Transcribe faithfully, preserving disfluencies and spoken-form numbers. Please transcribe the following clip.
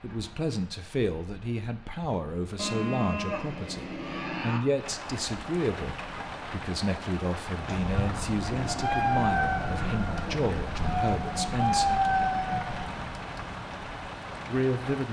It was pleasant to feel that he had power over so large a property, and yet disagreeable, because Nekhludoff had been an enthusiastic admirer of Henry George and Herbert Spencer. Degree of vividness